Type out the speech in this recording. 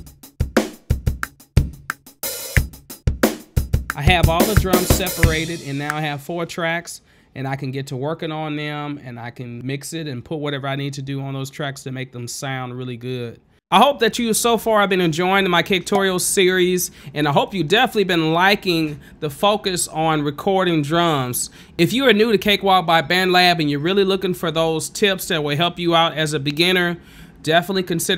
I have all the drums separated, and now I have 4 tracks, and I can get to working on them, and I can mix it and put whatever I need to do on those tracks to make them sound really good. I hope that you so far have been enjoying my Kicktorial series, and I hope you definitely been liking the focus on recording drums. If you are new to Cakewalk by BandLab and you're really looking for those tips that will help you out as a beginner, definitely consider